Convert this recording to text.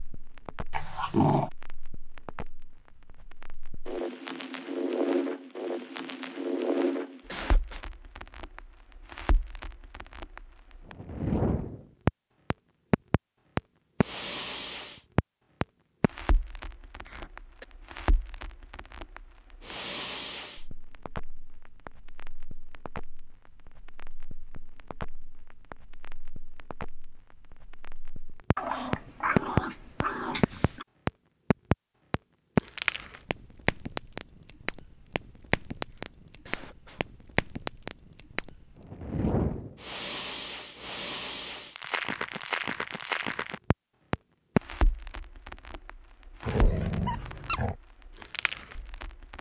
(no speech)